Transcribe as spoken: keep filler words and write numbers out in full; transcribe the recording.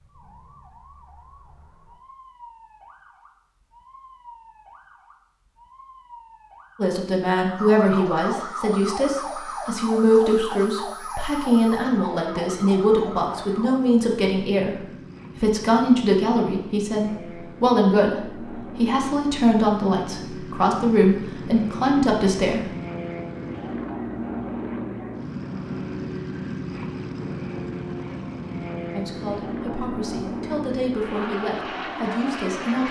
Of the man, whoever he was, said Eustace, as he removed those screws. Packing an animal like this in a wooden box with no means of getting air. If it's gone into the gallery, he said, well and good. He hastily turned on the lights, crossed the room, and climbed up the stair. It was called hypocrisy until the day before he left had Eustace